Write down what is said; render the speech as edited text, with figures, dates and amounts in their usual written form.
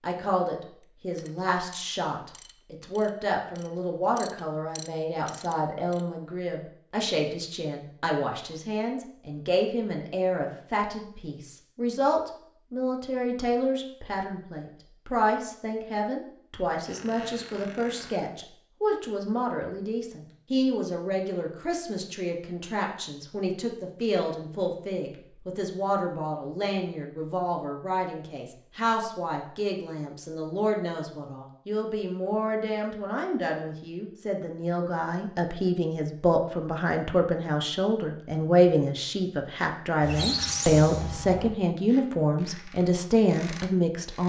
I called it His Last Shot. It's worked up from the little water color I made outside El Maghrib. I shaved his chin, I washed his hands, and gave him an air of fatted peace. Result, military tailor's pattern plate. Price, thank heaven, twice as much as for the first sketch, which was moderately decent. He was a regular Christmas tree of contractions when he took the field in full fig, with his water bottle, lanyard, revolver, writing case, housewife, gig lamps, and the Lord knows what all. "You'll be more damned when I'm done with you," said the Nilghai, upheaving his bulk from behind Torpenhow's shoulder, and waving a sheaf of half-dry matches, a bale of second-hand uniforms, and a stand of mixed arms.